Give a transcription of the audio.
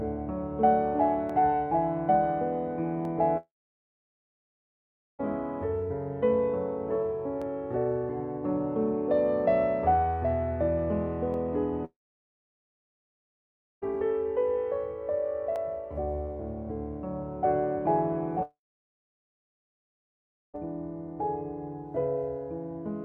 (no speech)